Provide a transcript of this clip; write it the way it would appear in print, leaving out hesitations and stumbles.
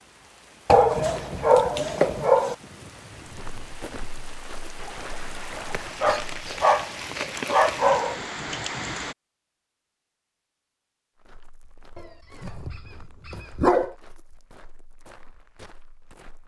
(no speech)